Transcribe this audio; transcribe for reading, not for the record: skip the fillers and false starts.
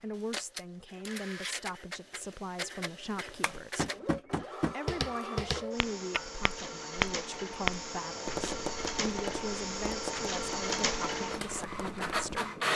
and a worse thing came than the stoppage of supplies from the shopkeepers. Every boy had a shilling a week pocket money, which we called battels, and which was advanced to us out of the pocket of the second master.